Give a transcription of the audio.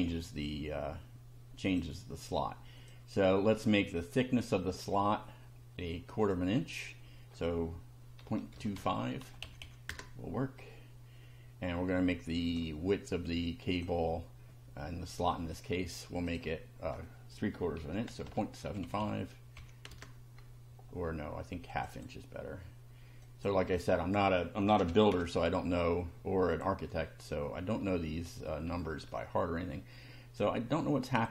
changes the slot. So let's make the thickness of the slot 1/4 inch. So 0.25 will work. And we're going to make the width of the cable and the slot in this case, we'll make it 3/4 inch, so 0.75. Or no, I think 1/2 inch is better. So like I said, I'm not a builder, so I don't know, or an architect, so I don't know these numbers by heart or anything. So I don't know what's happening